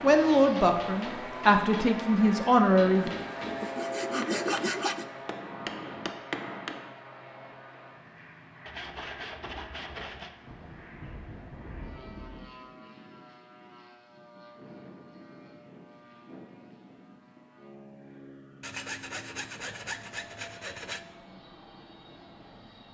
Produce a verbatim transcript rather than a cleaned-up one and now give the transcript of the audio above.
When Lord Buckram, after taking his honorary